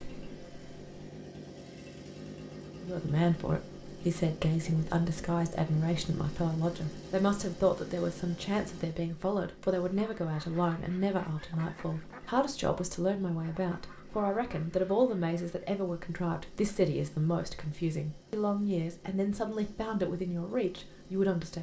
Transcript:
"You're the man for it," he said, gazing with undisguised admiration at my fellow lodger. They must have thought that there was some chance of their being followed, for they would never go out alone, and never after nightfall. The hardest job was to learn my way about, for I reckon that of all the mazes that ever were contrived, this city is the most confusing. If you had lived here 20 long years, and then suddenly found it within your reach, you would understand.